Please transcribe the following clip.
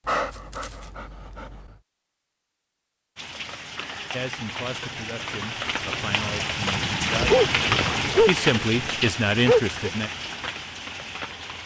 Has in cost of production a final commercial value. He simply is not interested in it.